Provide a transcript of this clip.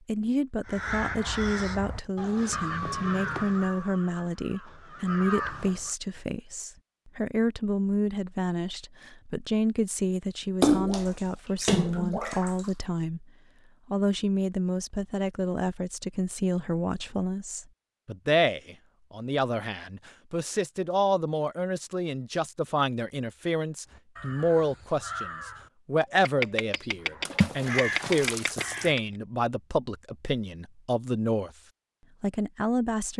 It needed but the thought that she was about to lose him to make her know her malady and meet it face to face. Her irritable mood had vanished, but Jane could see that she was on the lookout for someone all the time, although she made the most pathetic little efforts to conceal her watchfulness. But they, on the other hand, persisted all the more earnestly in justifying their interference in moral questions wherever they appeared, and were clearly sustained by the public opinion of the North. Like an alabaster